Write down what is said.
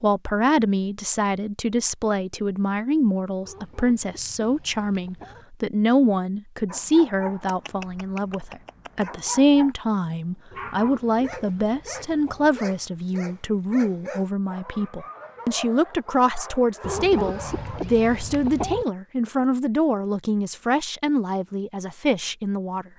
while Paridamie decided to display to admiring mortals a princess so charming that no one could see her without falling in love with her. At the same time, I would like the best and cleverest of you to rule over my people. When she looked across towards the stables, there stood the tailor in front of the door looking as fresh and lively as a fish in the water.